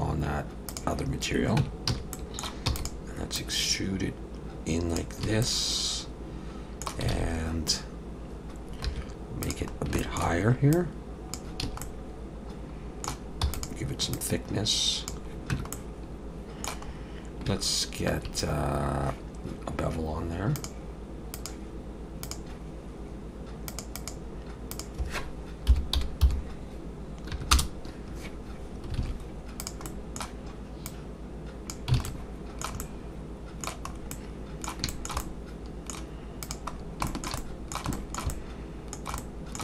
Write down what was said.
on that other material. And let's extrude it in like this and make it a bit higher here. Give it some thickness. Let's get a bevel on there.